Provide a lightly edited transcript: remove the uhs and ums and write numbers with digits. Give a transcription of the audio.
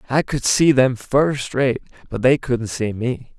I could see them first rate, but they couldn't see me.